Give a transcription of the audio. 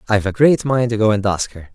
I've a great mind to go and ask her.